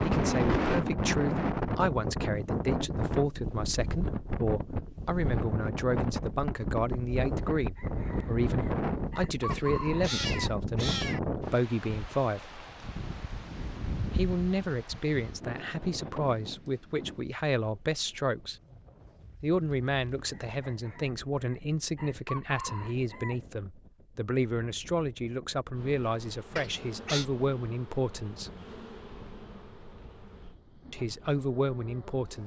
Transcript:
He can say with perfect truth, "I once carried the fourth with my second," or "I remember when I drove into the bunker guarding the 8th green," or even "I did a 3 at the 11th this afternoon," bogey being 5. He will never experience that happy surprise with which we hail our best strokes. The ordinary man looks at the heavens and thinks what an insignificant atom he is beneath them. The believer in astrology looks up and realizes afresh his overwhelming importance.